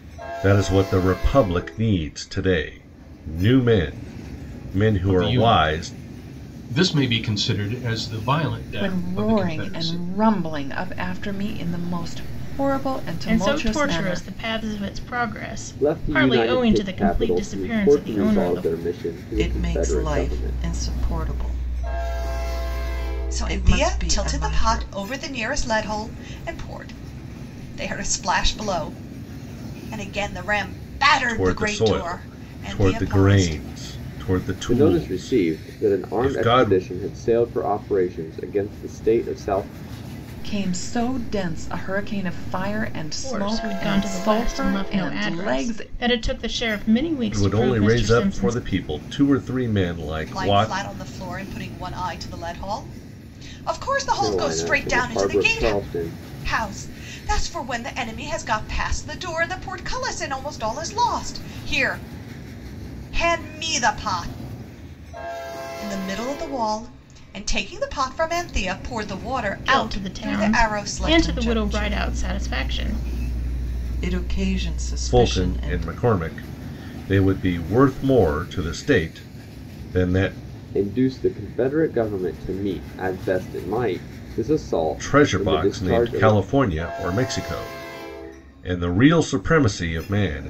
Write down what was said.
That is what the Republic needs today. New men. Men who are wise. This may be considered as the violent death of the Confederacy. When roaring and rumbling up after me in the most horrible and tumultuous and so tortuous the paths of its progress, partly owing to the complete disappearance of the owner of the it makes life insupportable. So Anthea tilted the pot over the nearest lead hole and poured. They heard a splash below, and again the ram battered the great door. Toward the grains, toward the tools. The notice received that an armed expedition had sailed for operations against the state of South came so dense a hurricane of fire and smoke and sulfur and legs that it took the sheriff many weeks to prove Mr. Simpson's... It would only raise up for the people 2 or 3 men like lying flat on the floor and putting one eye to the lead hall. Of course the hole goes straight down into the gatehouse. That's for when the enemy has got past the door and the portcullis and almost all is lost. Here, hand me the pot. In the middle of the wall, and taking the pot from Anthea, poured the water out to the town through the arrow slit and to the widow Rideout's satisfaction. It occasioned suspicion. Fulton and McCormick, they would be worth more to the state than that. Induced the Confederate government to meet, as best it might, this assault treasure box named California or Mexico, and the real supremacy of man